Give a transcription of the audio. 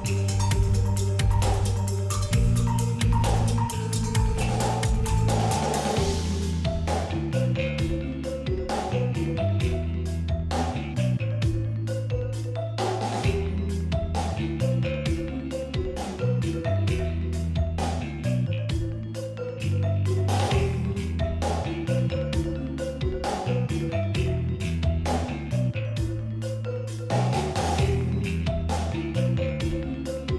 (no speech)